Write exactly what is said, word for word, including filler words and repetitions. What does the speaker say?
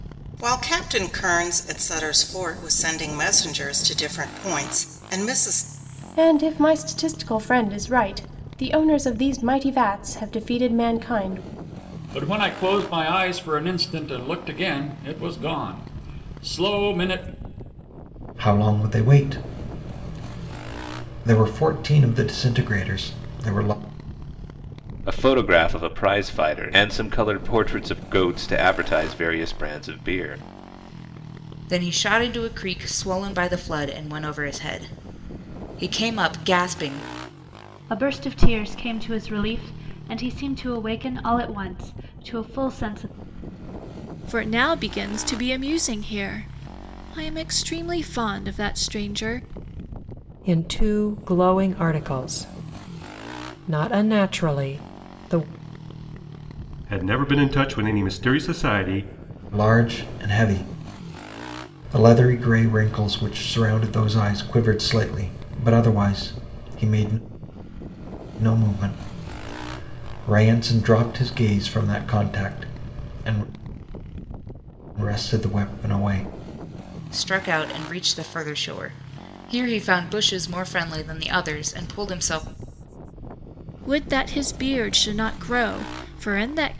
While Captain Kerns at Sutter's Fort was sending messengers to different points, and Missus And if my statistical friend is right, the owners of these mighty vats have defeated mankind. But when I closed my eyes for an instant and looked again, it was gone. Slow minute. How long would they wait? There were fourteen of the disintegrators. There were lo- A photograph of a prize fighter and some colored portraits of goats to advertise various brands of beer. Then he shot into a creek swollen by the flood and went over his head. He came up, gasping. A burst of tears came to his relief, and he seemed to awaken all at once to a full sense of... For it now begins to be amusing here. I am extremely fond of that stranger. In two glowing articles. Not unnaturally, the... Had never been in touch with any mysterious society. Large and heavy. The leathery gray wrinkles which surrounded those eyes quivered slightly, but otherwise he made no movement. Ryanson dropped his gaze from that contact and wrested the weapon away. Struck out and reached the further shore. Here he found bushes more friendly than the others and pulled himself. Would that his beard should not grow, for in that